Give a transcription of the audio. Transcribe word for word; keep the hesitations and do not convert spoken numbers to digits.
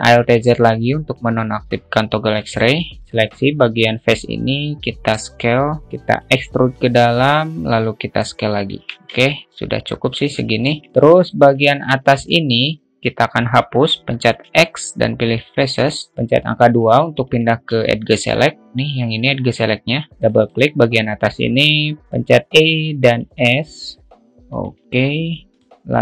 Alt Z lagi untuk menonaktifkan toggle X-ray. Seleksi bagian face ini, kita scale, kita extrude ke dalam, lalu kita scale lagi. Oke, sudah cukup sih segini. Terus bagian atas ini kita akan hapus, pencet X dan pilih faces, pencet angka dua untuk pindah ke edge select. Nih yang ini edge selectnya, double klik bagian atas ini, pencet E dan S. Oke,